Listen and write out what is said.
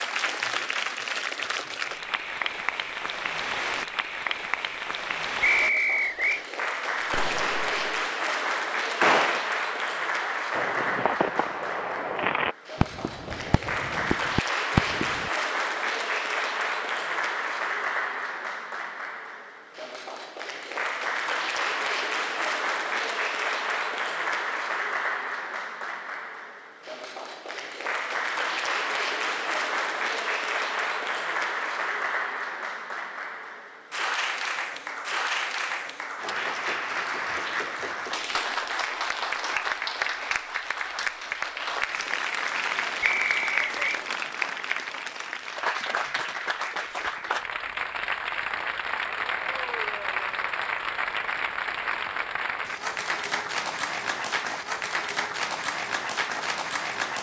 (no speech)